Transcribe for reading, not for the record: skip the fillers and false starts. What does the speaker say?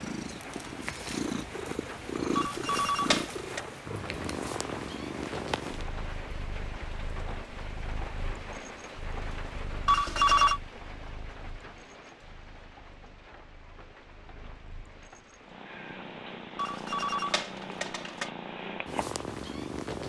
(no speech)